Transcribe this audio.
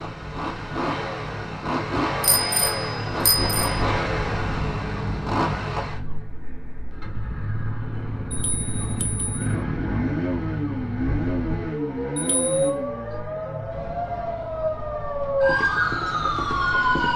(no speech)